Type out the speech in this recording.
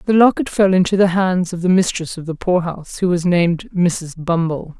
The locket fell into the hands of the mistress of the poorhouse, who was named Mrs. Bumble.